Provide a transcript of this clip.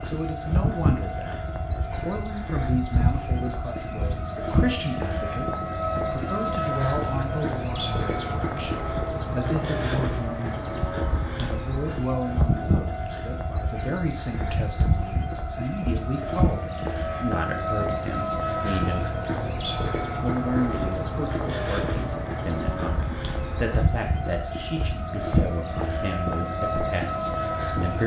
So it is no wonder then, pulling from these manifolded possibilities that Christian advocates prefer to dwell on the one resurrection, as if it were unique, and avoid dwelling on the others that, by the very same testimony, immediately follow them. Not occur to him, and he knows it comes. The learned and courteous workings of the feminine mind, that the fact that she should bestow upon him those epithets and